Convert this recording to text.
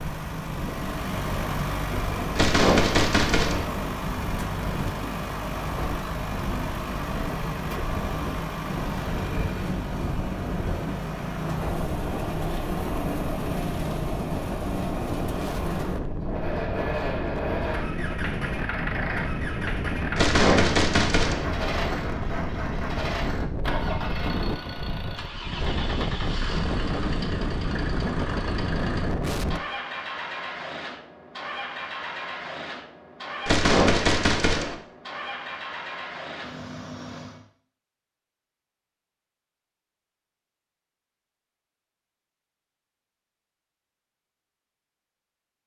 (no speech)